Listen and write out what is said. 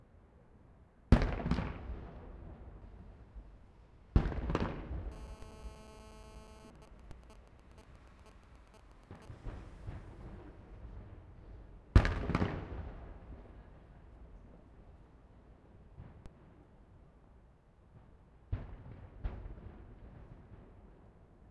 (no speech)